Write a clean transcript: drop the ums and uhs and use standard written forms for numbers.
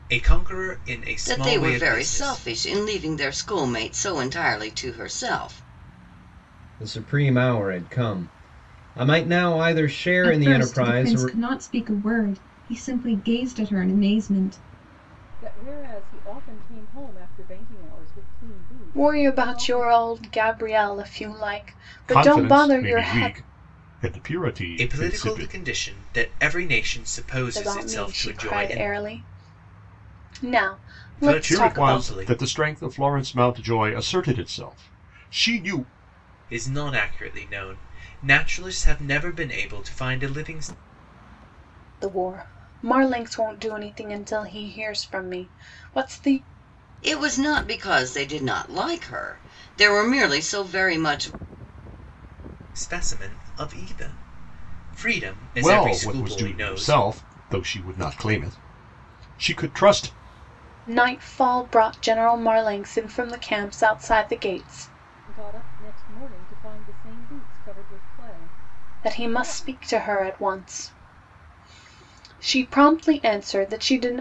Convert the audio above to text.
A conqueror in a small way. That they were very selfish in leaving their schoolmate so entirely to herself. The supreme hour had come. I might now either share in the enterprise the prince could not speak a word. He simply gazed at her in amazement. That whereas he often came home after banking hours with clean boots. Worry about your old Gabrielle if you like, but don't bother your head. Yet the purity a political condition that every nation supposes itself to enjoy. Cried airily. Now, let's talk about that the strength of Florence Mountjoy asserted itself. She knew is not accurately known. Naturalists have never been able to find a living. The war. Marlanx won't do anything until he hears from me. What's the... It was not because they did not like her. They were merely so very much... specimen of either. Freedom, as every schoolboy knows. Herself, though she would not claim it. She could trust... Nightfall brought General Marlanx in from the camps outside the gates. Got up next morning to find the same boots covered with clay. That he must speak to her at once. She promptly answered that she did not